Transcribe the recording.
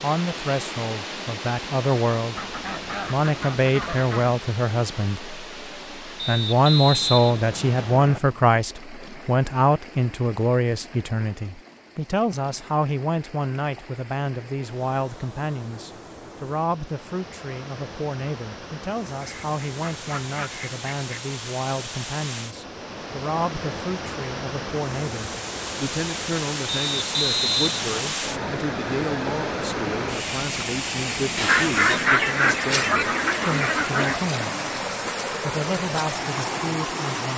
On the threshold of that other world, Monica bade farewell to her husband, and one more soul that she had won for Christ went out into a glorious eternity. He tells us how he went one night with a band of these wild companions to rob the fruit tree of a poor neighbor. He tells us how he went one night with a band of these wild companions to rob the fruit tree of a poor neighbor. Lieutenant Colonel Nathaniel Smith of Woodbury entered the Yale Law School in the class of 1853 with the next graduate. Finished the repast with a little basket of fruit and honey.